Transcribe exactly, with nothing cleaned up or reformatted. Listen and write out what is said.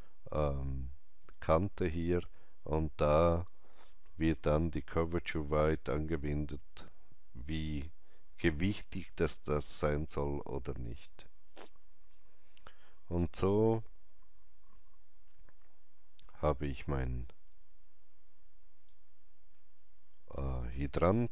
ähm, Kante hier, und da wird dann die Curvature Weight angewendet, wie gewichtig das, das sein soll oder nicht. Und so habe ich mein äh, Hydrant